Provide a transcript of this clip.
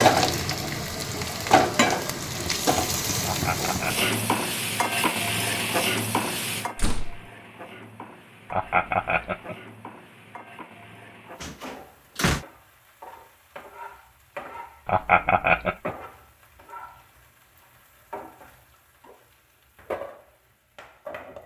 (no speech)